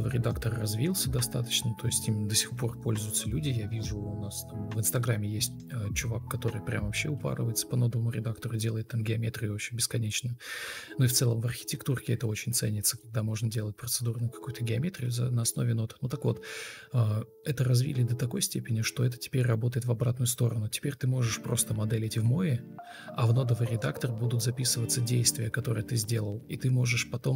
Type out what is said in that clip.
редактор развился достаточно, то есть им до сих пор пользуются люди. Я вижу, у нас там в Инстаграме есть чувак, который прям вообще упарывается по нодовому редактору, делает там геометрию вообще бесконечную. Ну и в целом в архитектурке это очень ценится, когда можно делать процедурную какую-то геометрию на основе нод. Ну так вот, это развили до такой степени, что это теперь работает в обратную сторону. Теперь ты можешь просто моделить в MOE, а в нодовый редактор будут записываться действия, которые ты сделал, и ты можешь потом